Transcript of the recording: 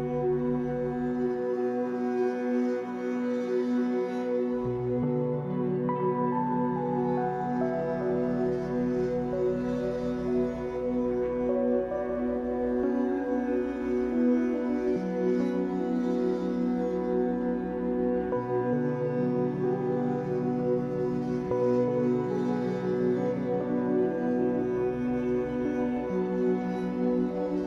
(no speech)